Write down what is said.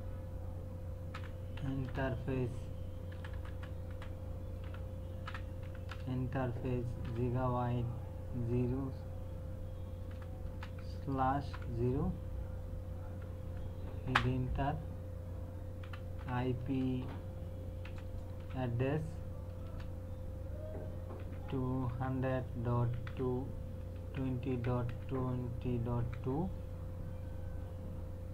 interface gigabyte 0/0 enter IP address 200.220.20.2